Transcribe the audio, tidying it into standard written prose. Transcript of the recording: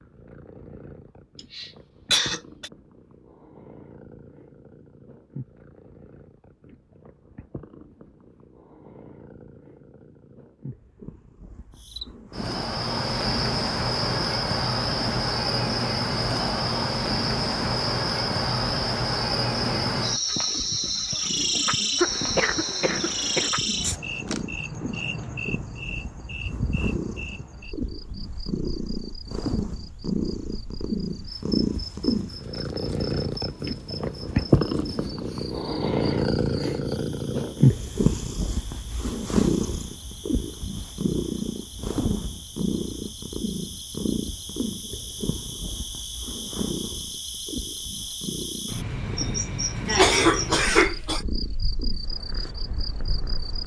(no speech)